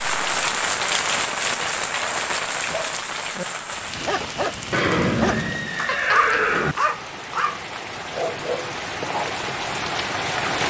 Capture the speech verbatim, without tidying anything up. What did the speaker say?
(no speech)